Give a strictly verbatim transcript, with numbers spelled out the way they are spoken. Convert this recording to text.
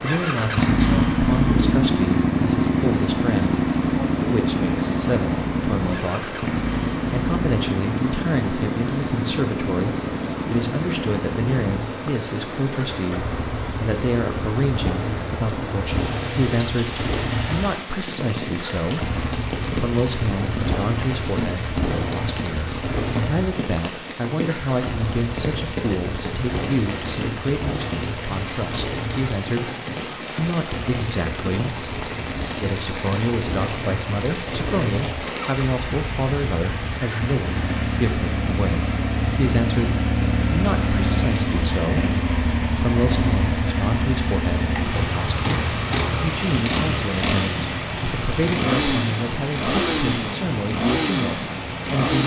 Today marks Tom Conley's first year as his oldest friend, which makes seven, Conley thought, and confidentially retiring with him into the conservatory, it is understood that Venerian is his co-trustee, and that they are arranging about the fortune. He has answered, "Not precisely so." Conway's hand has gone to his forehead with lost care. "When I look back, I wonder how I could have been such a fool as to take you to such a great extent on trust." He has answered, "Not exactly." What is Sophronia was adopted by its mother. Sophronia, having lost both father and mother, has no one to give her away. He has answered, "Not precisely so." Conway's hand has gone to his forehead with lost care. Eugene is also in attendance, with a pervading air upon him of having participated in the ceremony of her funeral, and is in